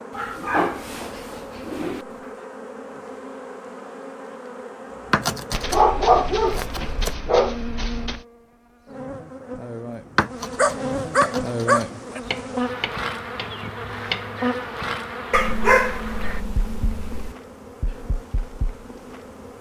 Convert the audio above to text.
(no speech)